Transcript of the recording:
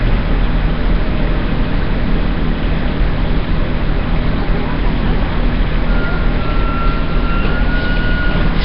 (no speech)